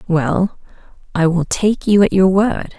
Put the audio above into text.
Well, I will take you at your word.